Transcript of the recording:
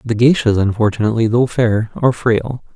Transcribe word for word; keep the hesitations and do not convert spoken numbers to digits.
The geishas, unfortunately, though fair, are frail.